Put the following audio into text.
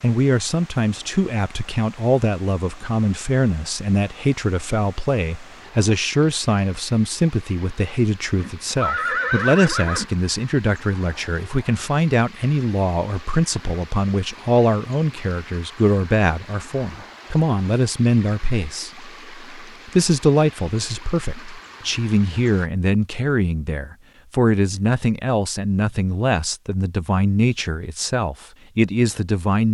And we are sometimes too apt to count all that love of common fairness and that hatred of foul play as a sure sign of some sympathy with the hated truth itself. But let us ask in this introductory lecture if we can find out any law or principle upon which all our own characters, good or bad, are formed. Come on, let us mend our pace. This is delightful, this is perfect. Achieving here and then carrying there, for it is nothing else and nothing less than the divine nature itself. It is the divine